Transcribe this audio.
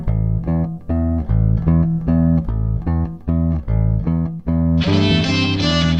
(no speech)